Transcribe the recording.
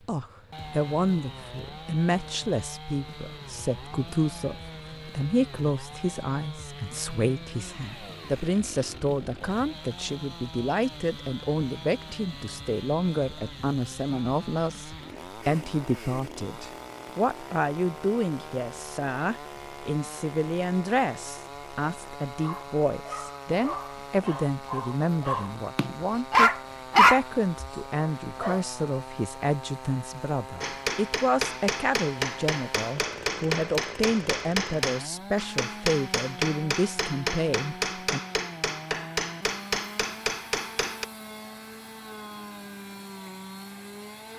Oh, a wonderful, a matchless people, said Kutuzov, and he closed his eyes and swayed his hand. The princess told the Khan that she would be delighted and only begged him to stay longer at Anna Semyonovna's, and he departed. "What are you doing here, sir, in civilian dress?" asked a deep voice. Then, evidently remembering what he wanted, he beckoned to Andrew Karsalov, his adjutant's brother. It was a cavalry general who had obtained the emperor's special favor during this campaign.